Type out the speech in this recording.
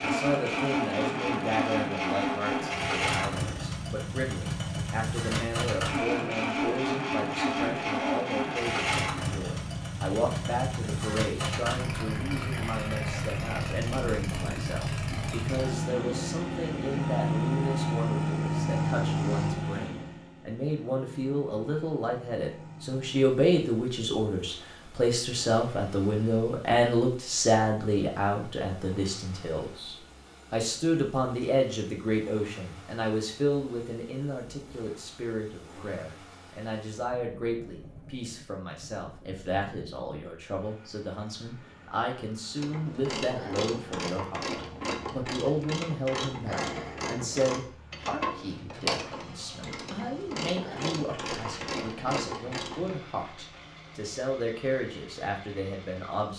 saw the thing that has been gathered with light marks and elements, but grimly, after the manner of 4 men poisoned by the suppression of all their favorites. I walked back to the parade, trying to reason my next step out, and muttering to myself, because there was something in that luminous wonderfulness that touched one's brain, and made one feel a little lightheaded. So she obeyed the witch's orders, placed herself at the window, and looked sadly out at the distant hills. I stood upon the edge of the great ocean, and I was filled with an inarticulate spirit of prayer, and I desired greatly peace from myself. If that is all your trouble, said the huntsman, I can soon lift that load from your heart. But the old woman held him back, and said, Hark ye, dear huntsman, I make you a present because of your good heart, to sell their carriages after they had been obstinate.